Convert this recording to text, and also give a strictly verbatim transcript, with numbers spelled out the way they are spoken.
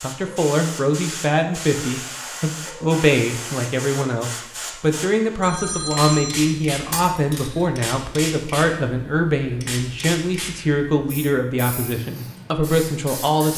Doctor Fuller, rosy, fat, and fifty, obeyed like everyone else. But during the process of lawmaking, he had often, before now, played the part of an urbane and gently satirical leader of the opposition. Upper birth control all the